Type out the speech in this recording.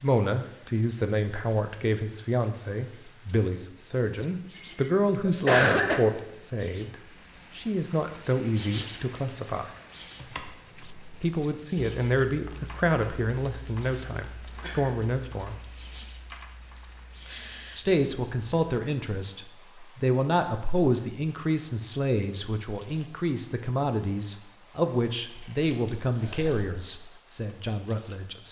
Mona, to use the name Howard gave his fiancée, Billy's surgeon, the girl whose life Fort saved, she is not so easy to classify. People would see it, and there would be a crowd up here in less than no time, storm or no storm. States will consult their interest. They will not oppose the increase in slaves which will increase the commodities of which they will become the carriers, said John Rutledge,